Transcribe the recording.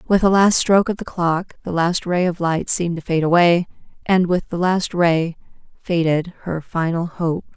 With the last stroke of the clock, the last ray of light seemed to fade away, and with the last ray faded her final hope